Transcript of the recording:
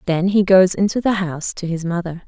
Then he goes into the house to his mother.